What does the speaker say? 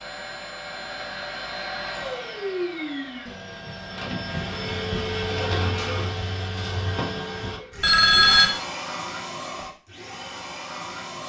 (no speech)